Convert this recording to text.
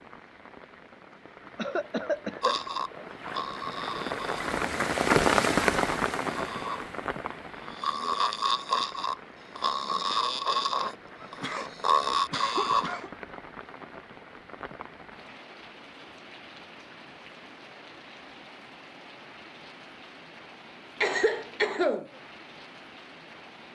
(no speech)